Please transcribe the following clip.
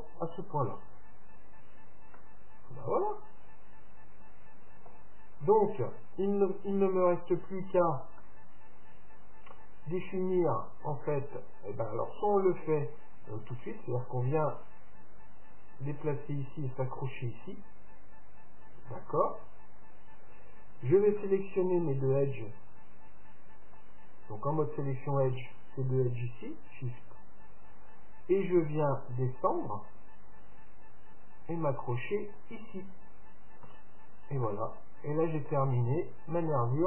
à ce point-là. Ben voilà. Donc, il ne me reste plus qu'à définir, en fait, alors soit on le fait tout de suite, c'est-à-dire qu'on vient déplacer ici et s'accrocher ici. D'accord. Je vais sélectionner mes deux edges. Donc en mode sélection edge, c'est deux edges ici, Shift. Et je viens descendre et m'accrocher ici. Et voilà. Et là j'ai terminé ma nervure.